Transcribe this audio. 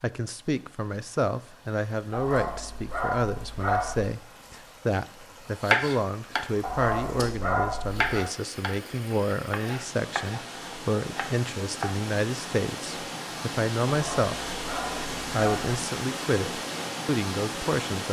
I can speak for myself, and I have no right to speak for others when I say that if I belonged to a party organized on the basis of making war on any section or interest in the United States, if I know myself, I would instantly quit it, including those portions